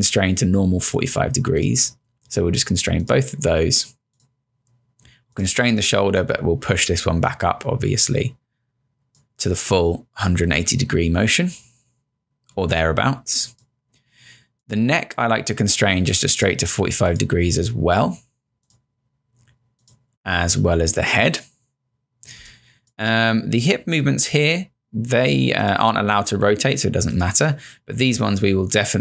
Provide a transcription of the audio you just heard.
constrain to normal 45 degrees. So we'll just constrain both of those. We'll constrain the shoulder, but we'll push this one back up, obviously, to the full 180 degree motion or thereabouts. The neck I like to constrain just straight to 45 degrees as well as the head. The hip movements here, they aren't allowed to rotate, so it doesn't matter. But these ones we will definitely